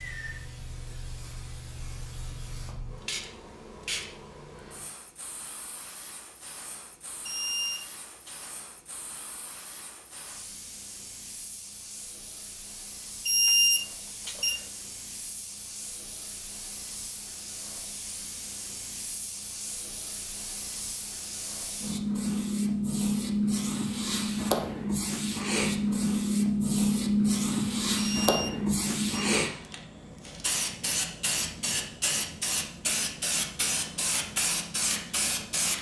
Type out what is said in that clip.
(no speech)